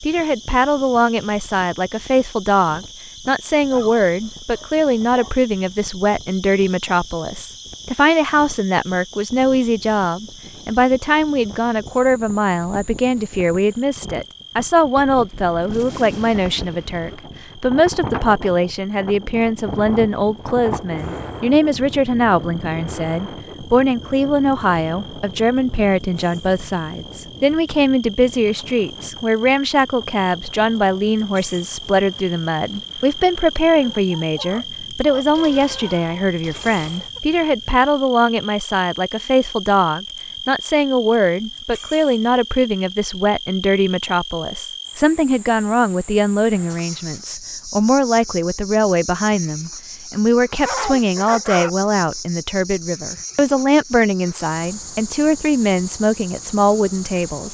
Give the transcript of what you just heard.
Peter had paddled along at my side like a faithful dog, not saying a word, but clearly not approving of this wet and dirty metropolis. To find a house in that murk was no easy job, and by the time we had gone a quarter of a mile I began to fear we had missed it. I saw one old fellow who looked like my notion of a Turk, but most of the population had the appearance of London old clothes men. "Your name is Richard Hanau," Blenkiron said. "Born in Cleveland, Ohio, of German parentage on both sides." Then we came into busier streets, where ramshackle cabs drawn by lean horses spluttered through the mud. "We've been preparing for you, Major, but it was only yesterday I heard of your friend." Peter had paddled along at my side like a faithful dog, not saying a word, but clearly not approving of this wet and dirty metropolis. Something had gone wrong with the unloading arrangements, or more likely with the railway behind them, and we were kept swinging all day well out in the turbid river. There was a lamp burning inside, and 2 or 3 men smoking at small wooden tables.